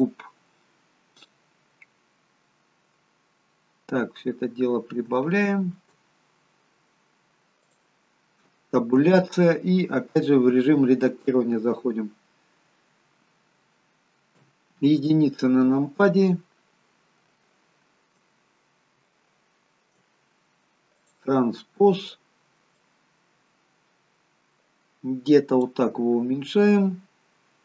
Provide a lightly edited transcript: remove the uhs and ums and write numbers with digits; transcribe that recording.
Так, все это дело прибавляем. Табуляция. И опять же в режим редактирования заходим. Единицы на нампаде. Транспоз. Где-то вот так его уменьшаем.